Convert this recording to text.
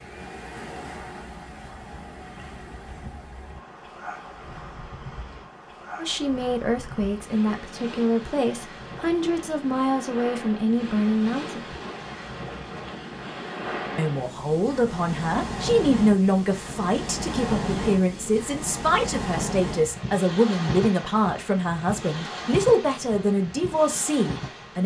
She made earthquakes in that particular place, hundreds of miles away from any burning mountain. No more hold upon her. She need no longer fight to keep up appearances in spite of her status as a woman living apart from her husband, little better than a divorcee.